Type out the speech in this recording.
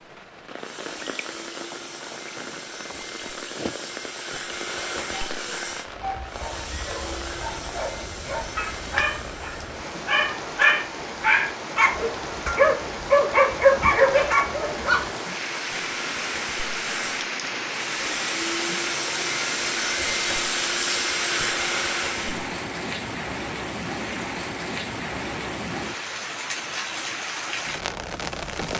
(no speech)